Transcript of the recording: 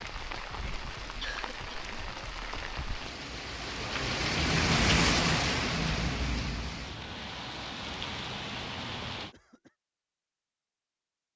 (no speech)